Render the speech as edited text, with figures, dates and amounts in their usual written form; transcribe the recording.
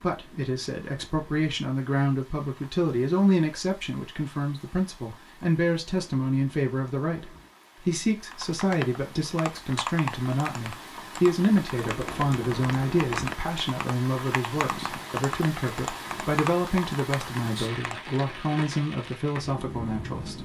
But, it is said, expropriation on the ground of public utility is only an exception which confirms the principle, and bears testimony in favor of the right. He seeks society, but dislikes constraint and monotony. He is an imitator, but fond of his own ideas, and passionately in love with his works, ever to interpret, by developing to the best of my ability, the laconism of the philosophical naturalist.